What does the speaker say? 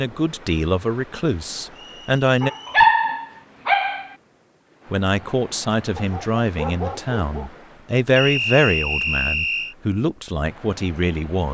a good deal of a recluse, and when I caught sight of him driving in the town, a very, very old man, who looked like what he really was,